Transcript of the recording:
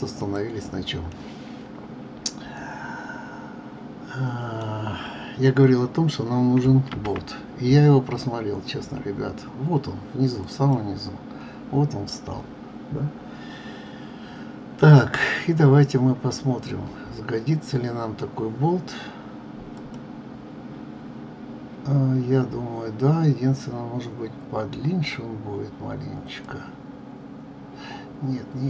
Остановились на чем? Я говорил о том, что нам нужен болт. И я его просмотрел, честно, ребят. Вот он, внизу, в самом низу. Вот он встал. Да? Так, и давайте мы посмотрим, сгодится ли нам такой болт. Я думаю, да. Единственное, может быть, подлиннее он будет маленечко. Нет, не